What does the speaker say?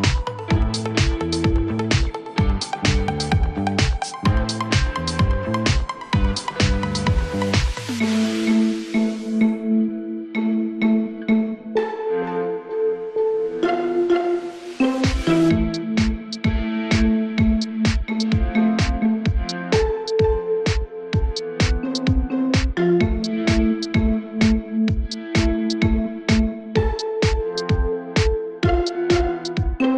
(no speech)